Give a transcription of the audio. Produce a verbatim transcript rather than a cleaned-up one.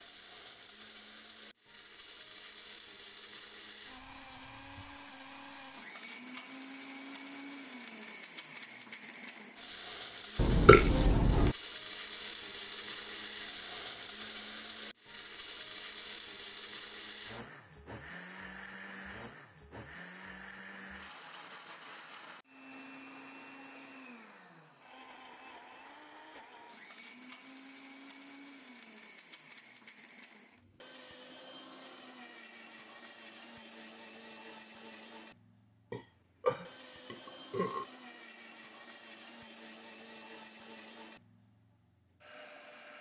(no speech)